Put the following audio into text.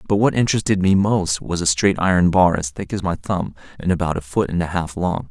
But what interested me most was a straight iron bar as thick as my thumb and about 1.5 feet long.